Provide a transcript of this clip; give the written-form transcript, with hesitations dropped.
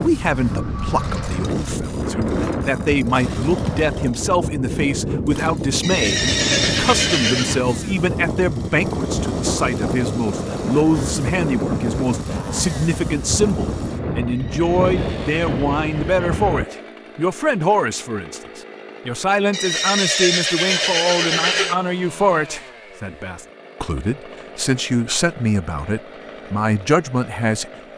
We haven't the pluck of the old fellows, that they might look death himself in the face without dismay, accustom themselves even at their banquets to the sight of his most loathsome handiwork, his most significant symbol, and enjoy their wine the better for it. Your friend Horace, for instance. Your silence is honesty, Mr. Wingfold, and I honor you for it, said Bath. Concluded, since you sent me about it, my judgment has